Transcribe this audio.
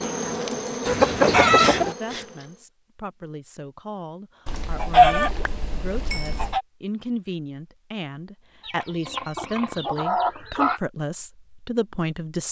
The vestments, properly so called, are ornate, grotesque, inconvenient, and, at least ostensibly, comfortless to the point of